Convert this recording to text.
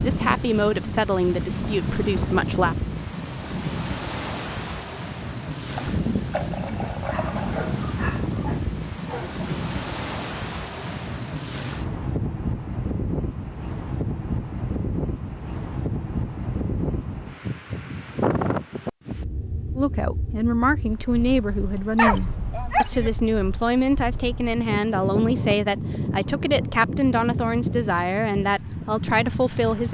This happy mode of settling the dispute produced much laughter. Lookout, and remarking to a neighbor who had run in. As to this new employment I've taken in hand, I'll only say that I took it at Captain Donnathorne's desire, and that I'll try to fulfill his